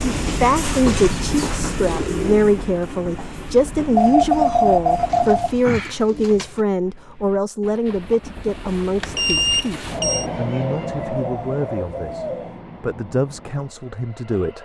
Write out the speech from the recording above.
Fasten the cheek strap very carefully, just in the usual hole, for fear of choking his friend, or else letting the bit get amongst his teeth. I knew not if he were worthy of this, but the doves counselled him to do it.